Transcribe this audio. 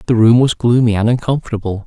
The room was gloomy and uncomfortable.